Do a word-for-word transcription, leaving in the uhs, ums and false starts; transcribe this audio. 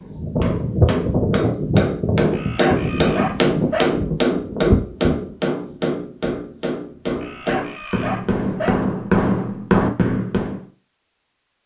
(no speech)